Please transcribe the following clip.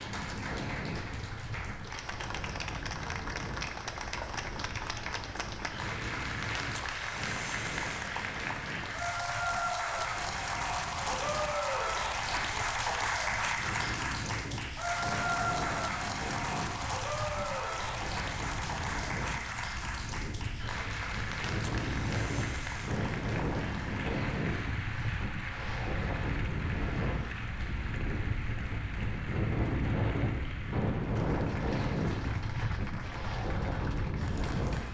(no speech)